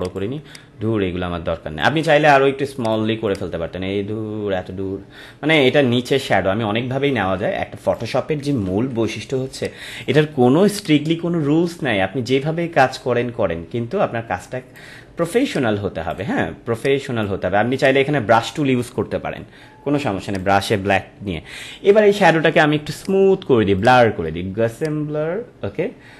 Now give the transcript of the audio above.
বড় করিনি দূর এগুলো আমার দরকার নেই আপনি চাইলে আরো একটু স্মললি করে ফেলতে পারতেন এই দূর এত দূর মানে এটা নিচে শ্যাডো আমি অনেকভাবেই নেওয়া যায় একটা ফটোশপের যে মূল বৈশিষ্ট্য হচ্ছে এটার কোনো স্ট্রিক্টলি কোনো রুলস নাই আপনি যেভাবে কাজ করেন কিন্তু আপনার কাজটা প্রফেশনাল হতে হবে হ্যাঁ প্রফেশনাল হতে হবে আপনি চাইলে এখানে ব্রাশ টুল ইউজ করতে পারেন কোনো সমস্যা নেই ব্রাশে ব্ল্যাক নিয়ে এবার এই শ্যাডোটাকে আমি একটু স্মুথ করে দিই ব্লার করে দিই গাসেম ব্লার ওকে